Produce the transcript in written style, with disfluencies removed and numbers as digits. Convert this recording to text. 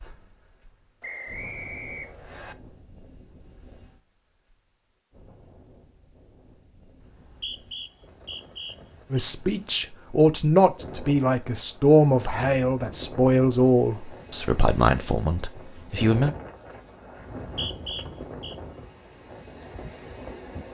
A speech ought not to be like a storm of hail that spoils all, replied my informant. If you remember...